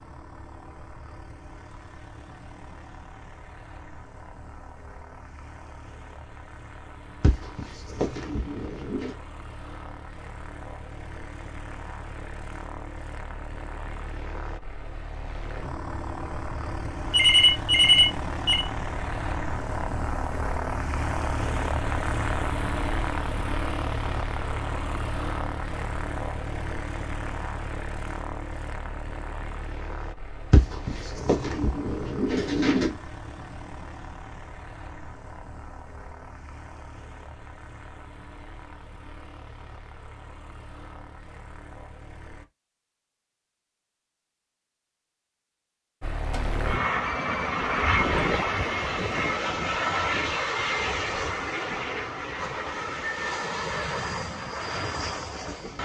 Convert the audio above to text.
(no speech)